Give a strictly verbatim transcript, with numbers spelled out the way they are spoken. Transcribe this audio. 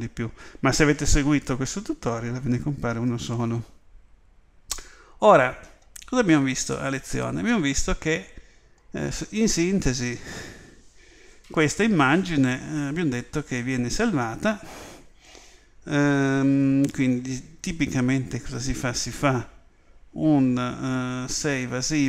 di più, ma se avete seguito questo tutorial ve ne compare uno solo. Ora, cosa abbiamo visto a lezione? Abbiamo visto che eh, in sintesi questa immagine eh, abbiamo detto che viene salvata, ehm, quindi tipicamente cosa si fa? Si fa un uh, save as